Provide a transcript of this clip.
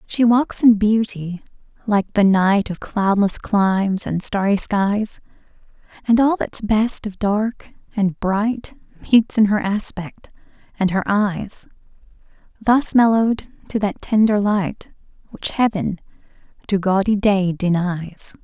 She walks in beauty, like the night of cloudless climes and starry skies, and all that's best of dark and bright meets in her aspect and her eyes, thus mellowed to that tender light which heaven to gaudy day denies.